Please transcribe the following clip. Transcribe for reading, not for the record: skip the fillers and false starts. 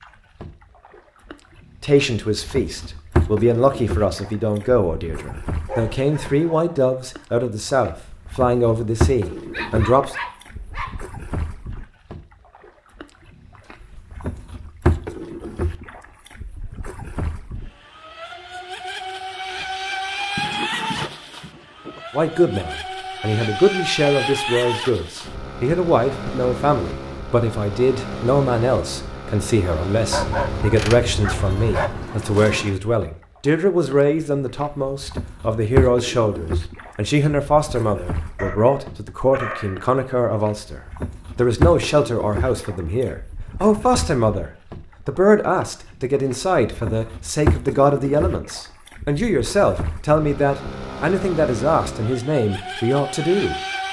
Táisian to his feast. Will be unlucky for us if he don't go, O Deirdre. Now came 3 white doves out of the south, flying over the sea, and dropped... White good man, and he had a goodly share of this world's goods. He had a wife, but no family. But if I did, no man else can see her unless he get directions from me as to where she is dwelling. Deirdre was raised on the topmost of the hero's shoulders, and she and her foster mother were brought to the court of King Connachar of Ulster. There is no shelter or house for them here. Oh, foster mother! The bird asked to get inside for the sake of the god of the elements. And you yourself tell me that anything that is asked in his name we ought to do.